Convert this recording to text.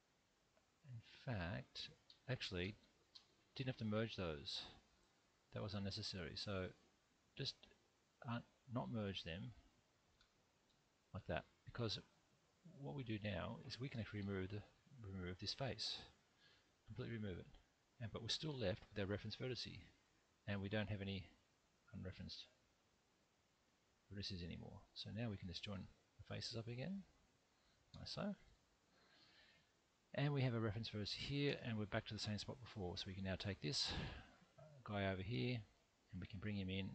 In fact, actually, didn't have to merge those. That was unnecessary. So just not merge them like that, because what we do now is we can actually remove this face, completely remove it, but we're still left with our reference vertice, and we don't have any unreferenced vertices anymore. So now we can just join the faces up again, like so, and we have a reference vertex here, and we're back to the same spot before. So we can now take this guy over here, and we can bring him in